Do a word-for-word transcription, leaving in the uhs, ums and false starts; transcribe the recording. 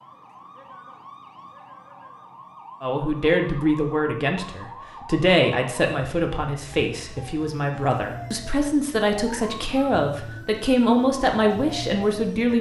Oh, who dared to breathe a word against her. Today I'd set my foot upon his face if he was my brother. Those presents that I took such care of, that came almost at my wish and were so dearly